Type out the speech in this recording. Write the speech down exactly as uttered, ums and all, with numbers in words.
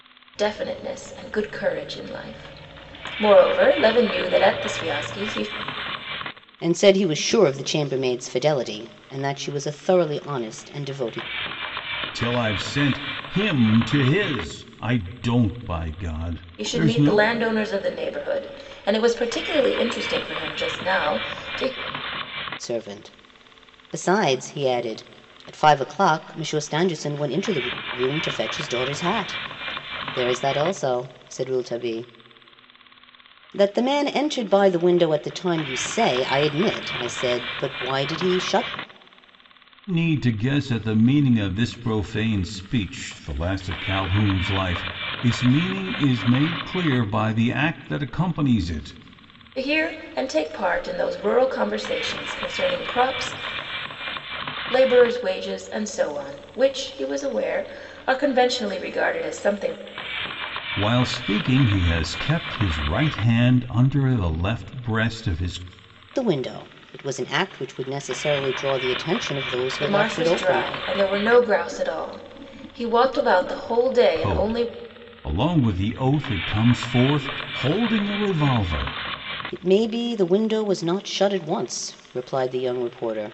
definiteness and good courage in life. Moreover, Levin knew that at the Sviazhskys he... and said he was sure of the chambermaid's fidelity, and that she was a thoroughly honest and devoted... till I've sent him to his. I don't, by God. He should There's meet no... the landowners of the neighborhood, and it was particularly interesting for him just now to... Servant. Besides, he added, at five o'clock, Monsieur Stangerson went into the room to fetch his daughter's hat. There is that also, said Rouletabille. That the man entered by the window at the time you say, I admit, I said, but why did he shut... Need to guess at the meaning of this profane speech, the last of Calhoun's life. Its meaning is made clear by the act that accompanies it. To hear and take part in those rural conversations concerning crops, laborers' wages, and so on, which, he was aware, are conventionally regarded as something... While speaking, he has kept his right hand under the left breast of his... The window. It was an act which would necessarily draw the attention of those who had left it open. The marsh was dry, and there were no grouse at all. He walked about the whole day and oh. only... Along with the oath it comes forth, holding a revolver. It may be the window was not shut at once, replied the young reporter.